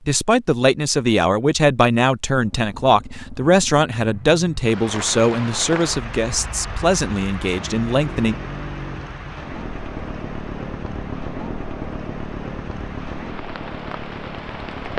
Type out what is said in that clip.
Despite the lateness of the hour, which had by now turned 10 o'clock, the restaurant had a dozen tables or so, and the service of guests pleasantly engaged in lengthening